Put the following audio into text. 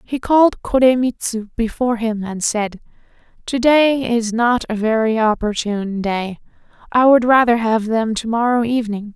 He called Koremitsu before him and said, "Today is not a very opportune day. I would rather have them tomorrow evening."